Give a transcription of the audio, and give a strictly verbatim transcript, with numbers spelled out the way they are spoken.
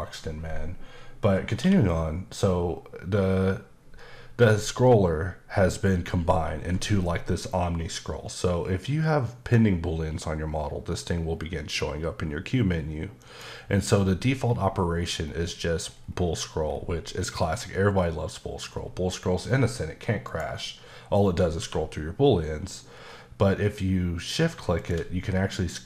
Buxton, man. But continuing on, so the the scroller has been combined into like this omni scroll. So if you have pending booleans on your model, this thing will begin showing up in your queue menu. And so the default operation is just bool scroll, which is classic. Everybody loves bool scroll. Bool scroll's innocent, it can't crash. All it does is scroll through your booleans. But if you shift click it, you can actually